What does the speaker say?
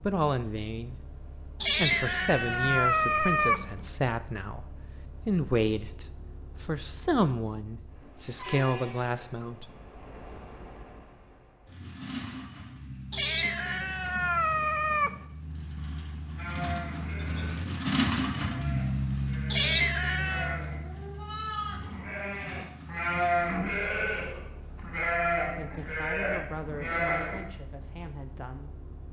but all in vain. And for 7 years the princess had sat now, and waited for someone to scale the glass mountain. And confided her brother to my friendship as Ham had done.